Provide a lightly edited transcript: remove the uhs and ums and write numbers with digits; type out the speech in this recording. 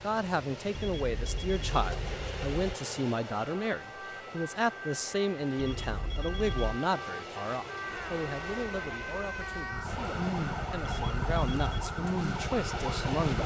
God having taken away this dear child, I went to see my daughter Mary, who was at this same Indian town, at a wigwam not very far off, though we had little liberty or opportunity to see her. Venison and ground nuts, which was a choice dish among them,